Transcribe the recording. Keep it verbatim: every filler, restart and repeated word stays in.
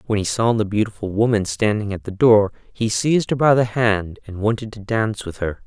When he saw the beautiful woman standing at the door, he seized her by the hand and wanted to dance with her.